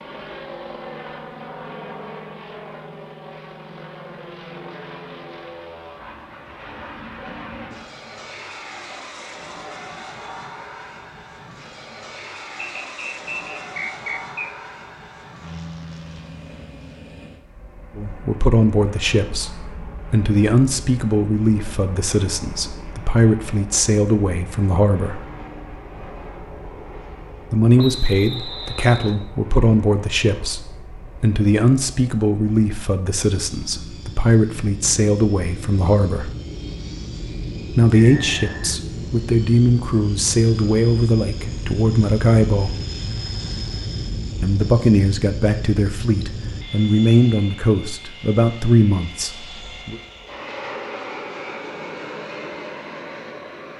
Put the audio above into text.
Were put on board the ships, and to the unspeakable relief of the citizens, the pirate fleet sailed away from the harbor. The money was paid, the cattle were put on board the ships, and to the unspeakable relief of the citizens, the pirate fleet sailed away from the harbor. Now the 8 ships, with their demon crews, sailed away over the lake toward Maracaibo, and the buccaneers got back to their fleet and remained on the coast about 3 months.